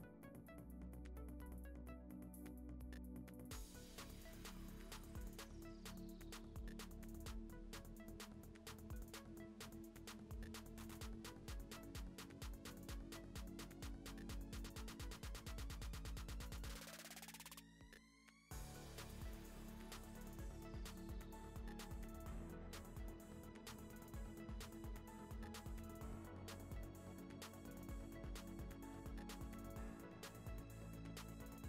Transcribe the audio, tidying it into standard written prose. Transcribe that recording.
(no speech)